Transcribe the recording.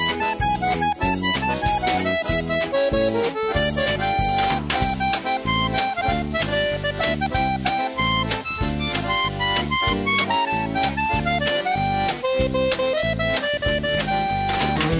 (no speech)